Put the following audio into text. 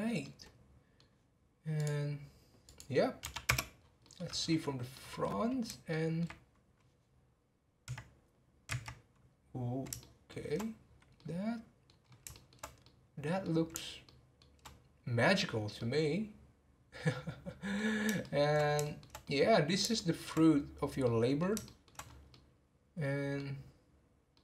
Right. And yeah, let's see from the front. And okay, that looks magical to me. And yeah, this is the fruit of your labor. And